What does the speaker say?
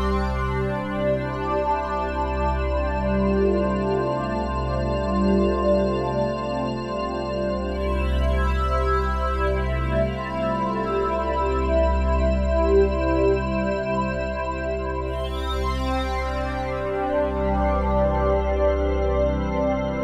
(no speech)